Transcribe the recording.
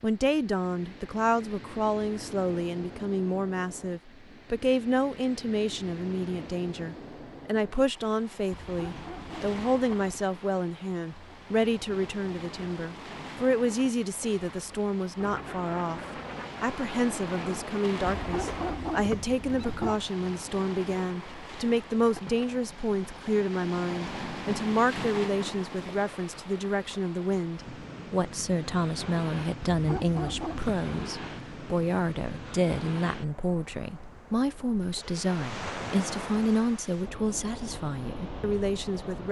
When day dawned, the clouds were crawling slowly and becoming more massive, but gave no intimation of immediate danger, and I pushed on faithfully, though holding myself well in hand, ready to return to the timber, for it was easy to see that the storm was not far off. Apprehensive of this coming darkness, I had taken the precaution when the storm began to make the most dangerous points clear to my mind, and to mark their relations with reference to the direction of the wind. What Sir Thomas Mallory had done in English prose, Boiardo did in Latin poetry. My foremost desire is to find an answer which will satisfy you. Relations with